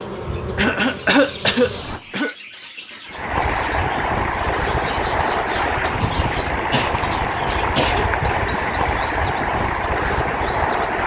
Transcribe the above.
(no speech)